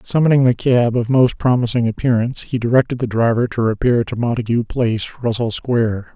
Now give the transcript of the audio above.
Summoning the cab of most promising appearance, he directed the driver to repair to Montague Place, Russell Square.